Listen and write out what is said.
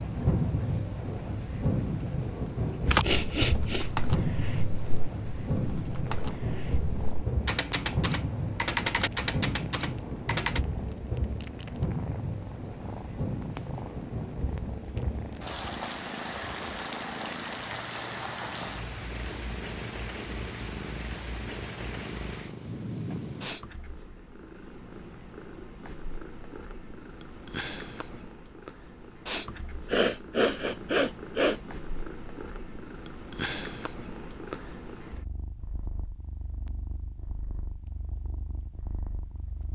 (no speech)